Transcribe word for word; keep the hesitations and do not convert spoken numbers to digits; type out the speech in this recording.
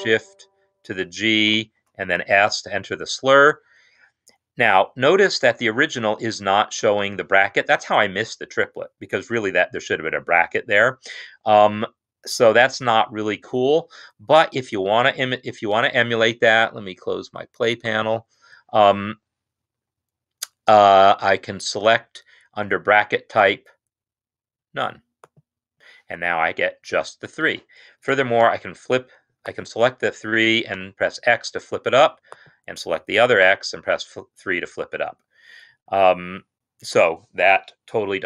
shift to the G, and then S to enter the slur. Now, notice that the original is not showing the bracket. That's how I missed the triplet, because really that there should have been a bracket there. Um, so that's not really cool. But if you want to if you want to emulate that, let me close my play panel. Um, uh, I can select under bracket type none, and now I get just the three. Furthermore, I can flip. I can select the three and press X to flip it up, and select the other X and press three to flip it up. Um, so that totally